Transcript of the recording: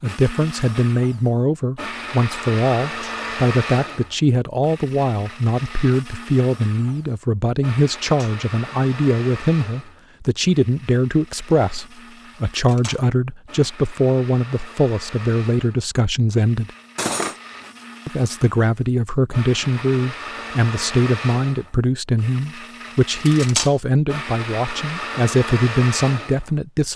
A difference had been made, moreover, once for all, by the fact that she had all the while not appeared to feel the need of rebutting his charge of an idea within her that she didn't dare to express, a charge uttered just before one of the fullest of their later discussions ended. As the gravity of her condition grew, and the state of mind it produced in him, which he himself ended by watching as if it had been some definite